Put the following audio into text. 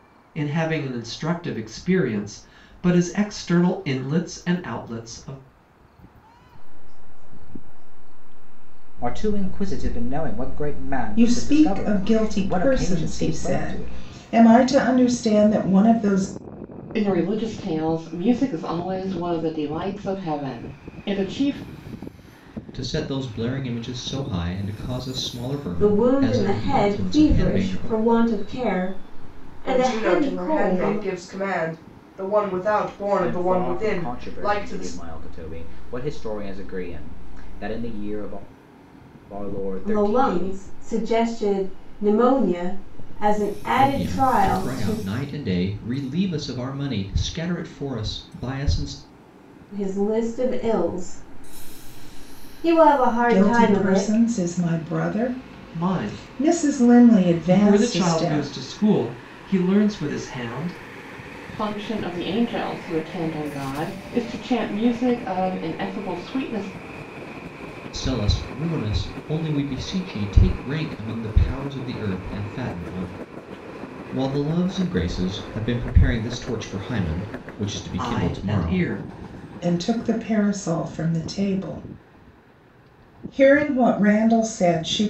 in having an instructive experience, but as external inlets and outlets of are too inquisitive in knowing what great man you speak of guilty persons, he said. Am I to understand that one of those... In religious tales, music is always one of the delights of heaven, and a chief... To set those blaring images so high and to cause a smaller burn... The wound in the head feverish for want of care, and the head cold... handmaid gives command. The one without born of the one within, like to the... What historians agree in, that in the year of our Lord 13... The lungs suggested pneumonia as an added trial. Cry out night and day, relieve us of our money, scatter it for us, buy us and... His list of ills. He will have a hard time of it. Persons is my brother. Mine. Mrs. Linley advanced. Where the child goes to school, he learns with his hand. Function of the angels who attend on God is to chant music of ineffable sweetness. Sell us, ruin us, only we beseech ye, take rank among the powers of the earth and fatten one. While the loves and graces have been preparing this torch for Hymen, which is to be kindled tomorrow, and took the parasol from the table. Hearing what Randall said, she